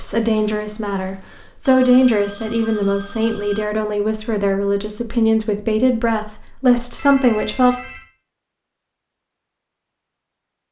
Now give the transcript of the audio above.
a dangerous matter, so dangerous that even the most saintly dared only whisper their religious opinions with bated breath, lest something which fell